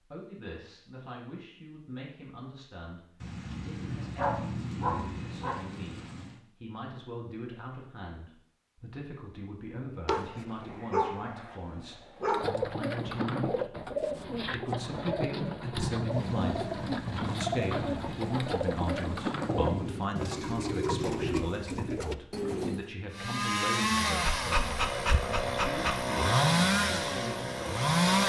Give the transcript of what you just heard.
Only this, that I wish you would make him understand if he has anything to do concerning me, he might as well do it out of hand. The difficulty would be over, and he might at once write to Florence and find what you need. It would simply be a simple flight. On the scale, it would not have been arduous. One would find this task of expulsion the less difficult, in that you have come to learn